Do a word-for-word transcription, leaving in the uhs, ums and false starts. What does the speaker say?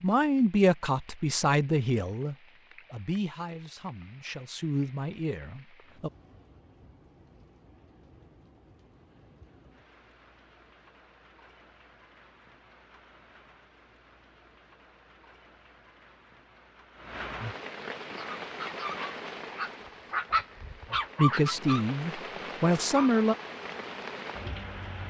Mine be a cot beside the hill, a beehive's hum shall soothe my ear. Meekest Eve, while summer lo-